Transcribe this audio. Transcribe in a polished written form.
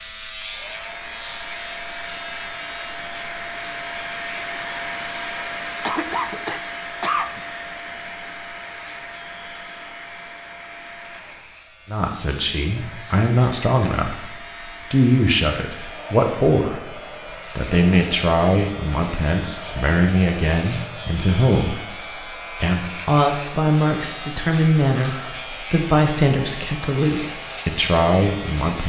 "Not," said she. "I am not strong enough. Do you shove it." "What for?" "That they may try, a month hence, to marry me again." "And to whom?" Awed by Mark's determined manner, the bystanders kept aloof. "Try, a month